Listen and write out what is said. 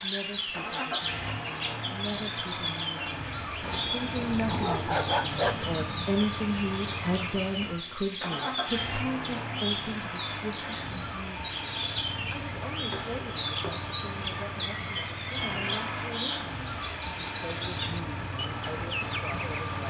Never keep it. Never keep it. Thinking nothing of anything he had done or could do. His heart was open to the swiftest and I was only afraid of myself to bring the recollection of the thing in the last 4 weeks. Because with me, I was the father of his life.